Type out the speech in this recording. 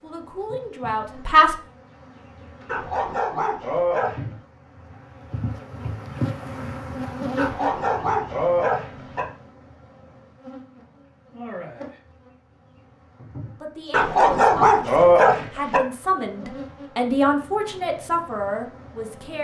Will the cooling drought pass? All right. But the ambulance officer had been summoned, and the unfortunate sufferer was carried